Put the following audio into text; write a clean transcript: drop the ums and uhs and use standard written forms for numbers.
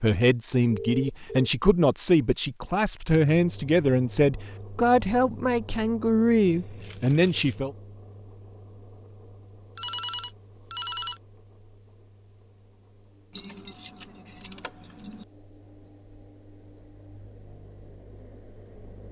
Her head seemed giddy, and she could not see, but she clasped her hands together and said, "God help my kangaroo." And then she felt...